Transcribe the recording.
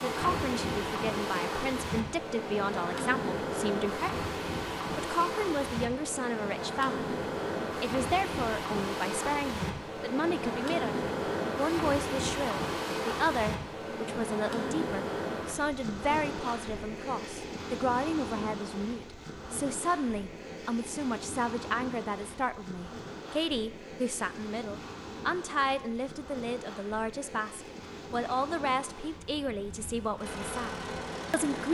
For Cochrane should be forgiven by a prince vindictive beyond all example seemed incredible. But Cochrane was the younger son of a rich family. It was therefore only by sparing him that money could be made out of him. One voice was shrill, the other, which was a little deeper, sounded very positive and cross. The growling overhead was renewed, so suddenly, and with so much savage anger that it startled me. Katie, who sat in the middle, untied and lifted the lid of the largest basket, while all the rest peeped eagerly to see what was inside.